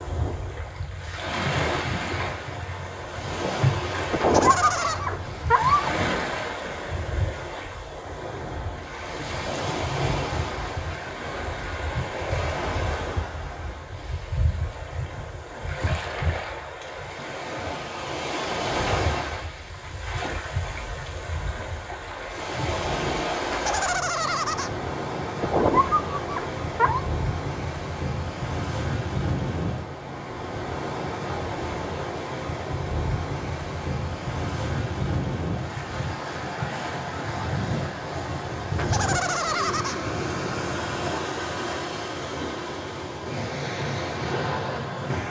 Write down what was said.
(no speech)